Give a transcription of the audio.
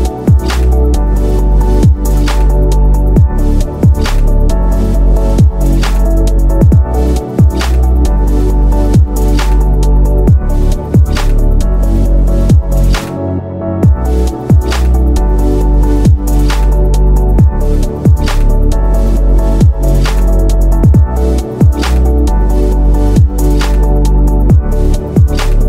(no speech)